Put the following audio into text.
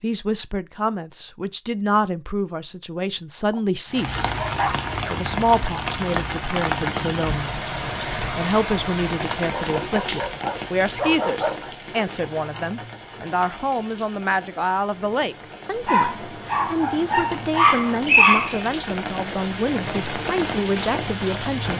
These whispered comments, which did not improve our situation, suddenly ceased, for the smallpox made its appearance in Sonoma, and helpers were needed to care for the afflicted. "We are Skeezers," answered one of them, "and our home is on the Magic Isle of the Lake." And these were the days when men did not avenge themselves on women who frankly rejected the attention